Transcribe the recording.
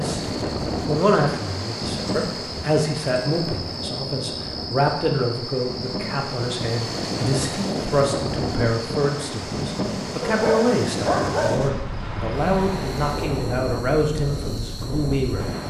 Well, one afternoon in December, as he sat moping in his office, wrapped in an overcoat with a cap on his head, and his feet thrust into a pair of furred slippers, a cabriolet stopped at the door. A loud knocking without aroused him from his gloomy reverie.